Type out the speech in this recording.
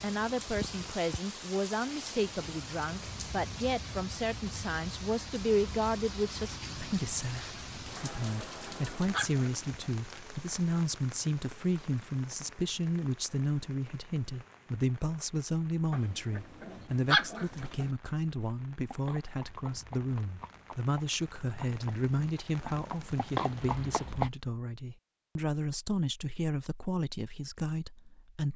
Another person present was unmistakably drunk, but yet from certain signs was to be regarded with "Thank you, sir," he replied, and quite seriously too, for this announcement seemed to free him from the suspicion which the notary had hinted. But the impulse was only momentary, and the vexed look became a kind one before it had crossed the room. The mother shook her head and reminded him how often he had been disappointed already, and rather astonished to hear of the quality of his guide, and